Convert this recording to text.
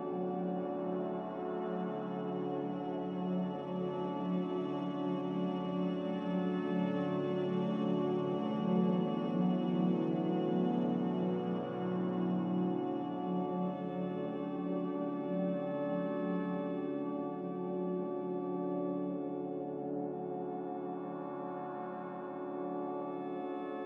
(no speech)